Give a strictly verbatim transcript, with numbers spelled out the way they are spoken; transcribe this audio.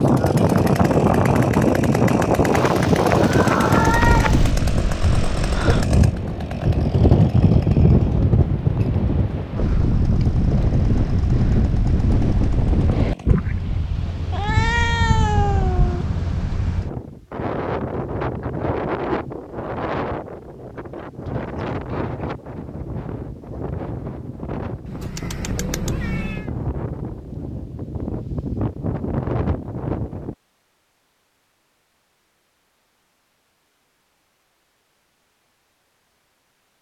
(no speech)